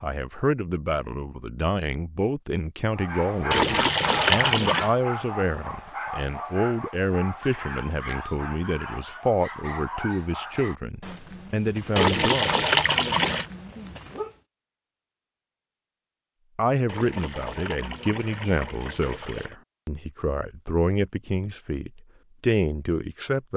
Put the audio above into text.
I have heard of the battle over the Dying, both in County Galway and in the Isles of Arran, and old Arran fisherman having told me that it was fought over 2 of his children, and that he found blood. I have written about it and given examples elsewhere." And he cried, throwing at the king's feet, "Deign to accept